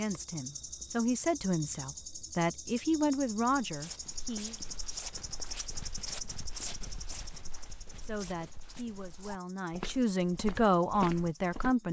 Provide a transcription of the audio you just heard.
against him. So he said to himself that if he went with Roger, so that he was well nigh choosing to go on with their company.